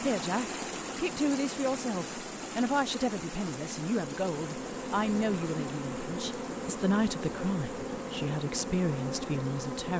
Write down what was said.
Here, Jack, keep 2 of these for yourself, and if I should ever be penniless and you have gold, I know you will aid me in a pinch." Since the night of the crime, she had experienced feelings of terror